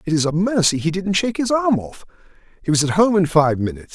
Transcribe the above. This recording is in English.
It is a mercy he didn't shake his arm off. He was at home in 5 minutes.